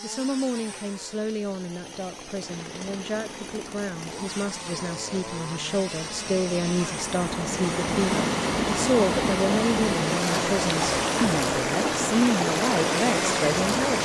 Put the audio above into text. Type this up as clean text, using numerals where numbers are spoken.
The summer morning came slowly on in that dark prison, and when Jack could look round, his master was now sleeping on his shoulder, still the uneasy starting sleep of fever. He saw that there were many women in the prisons. "My Rex, my white Rex, great intelligence.